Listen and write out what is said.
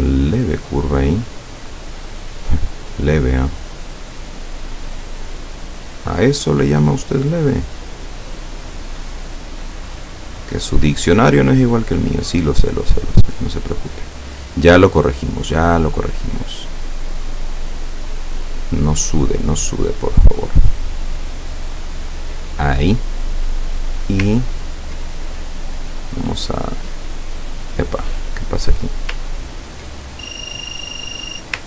leve curva ahí. Leve, ¿eh? ¿A eso le llama usted leve? Que su diccionario no es igual que el mío. Sí, lo sé, no se preocupe. Ya lo corregimos. No sude, por favor. Ahí. Y vamos a... Epa, ¿qué pasa aquí?